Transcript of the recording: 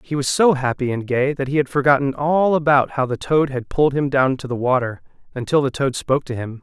He was so happy and gay that he had forgotten all about how the toad had pulled him down to the water, until the toad spoke to him.